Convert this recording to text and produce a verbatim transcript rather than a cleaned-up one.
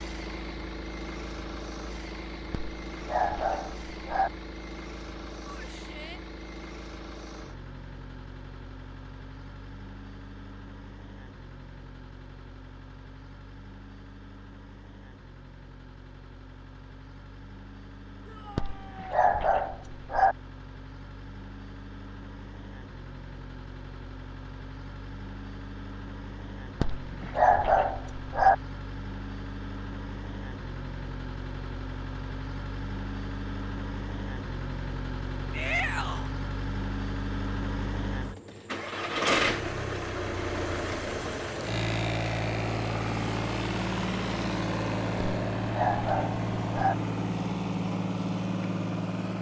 (no speech)